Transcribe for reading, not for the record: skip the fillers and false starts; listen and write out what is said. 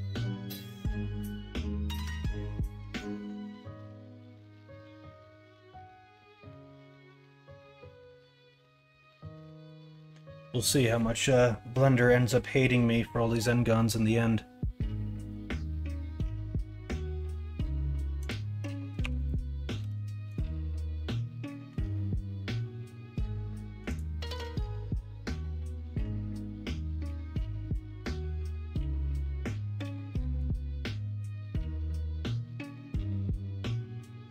We'll see how much Blender ends up hating me for all these N-Gons in the end.